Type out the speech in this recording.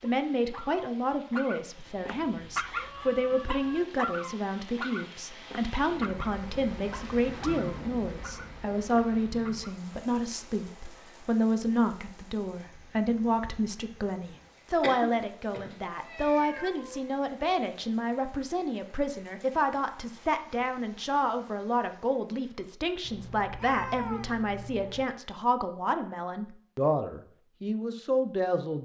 The men made quite a lot of noise with their hammers, for they were putting new gutters around the eaves, and pounding upon tin makes a great deal of noise. I was already dozing, but not asleep, when there was a knock at the door, and in walked Mr. Glennie. So I let it go at that, though I couldn't see no advantage in my representing a prisoner if I got to set down and chaw over a lot of gold leaf distinctions like that every time I see a chance to hog a watermelon. Daughter, he was so dazzled